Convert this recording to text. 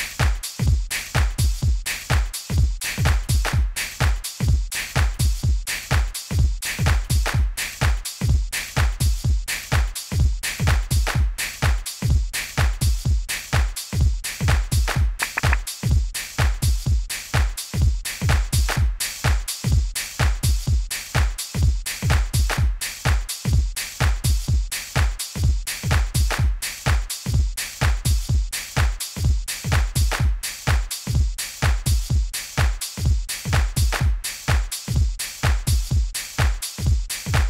(no speech)